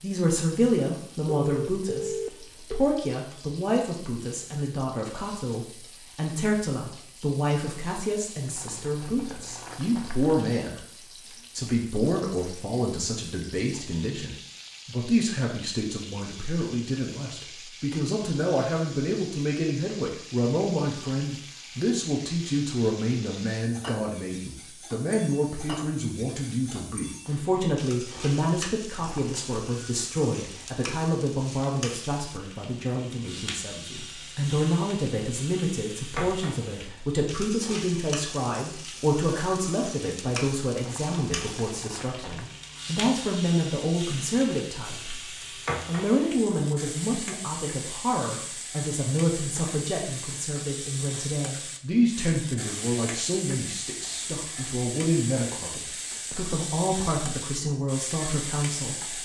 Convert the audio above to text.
These were Servilia, the mother of Brutus, Porcia, the wife of Brutus and the daughter of Cato, and Tertulla, the wife of Cassius and sister of Brutus. You poor man, to be born or fall into such a debased condition. But these happy states of mind apparently didn't last, because up to now I haven't been able to make any headway. Rameau, my friend, this will teach you to remain the man God made you, the man your patrons wanted you to be. Unfortunately, the manuscript copy of this work was destroyed at the time of the bombardment of Strasbourg by the Germans in 1870, and our knowledge of it is limited to portions of it which had previously been transcribed, or to accounts left of it by those who had examined it before its destruction. And as for men of the old conservative type, a learned woman was as much an object of horror as is a militant suffragette in conservative England today. These 10 fingers were like so many sticks stuck into a wooden metacarpet, who from all parts of the Christian world sought her counsel,